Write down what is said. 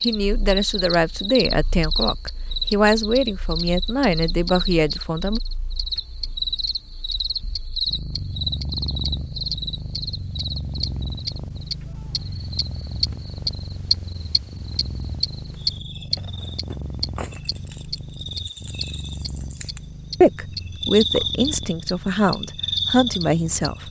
He knew that I should arrive today at 10 o'clock. He was waiting for me at 9 at the Barrière de Fontainebleau. With the instinct of a hound, hunting by himself.